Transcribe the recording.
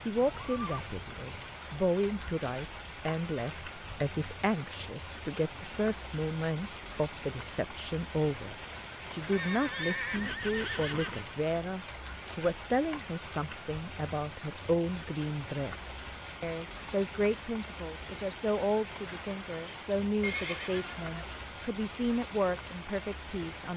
He walked in rapidly, bowing to right and left as if anxious to get the first moments of the reception over. She did not listen to or look at Vera, who was telling her something about her own green dress. Those great principles, which are so old to the thinker, so new for the statesman, could be seen at work in perfect peace on